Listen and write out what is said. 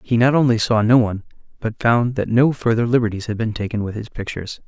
He not only saw no one, but found that no further liberties had been taken with his pictures.